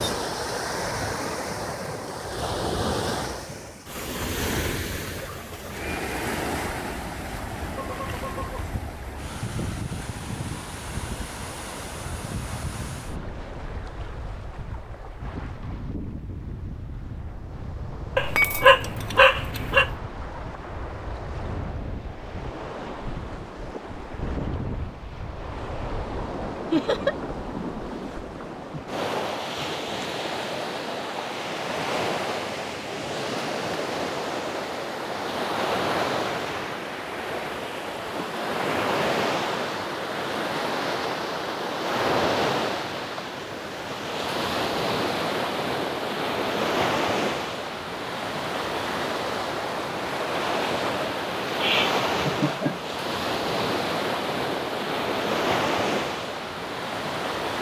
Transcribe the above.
(no speech)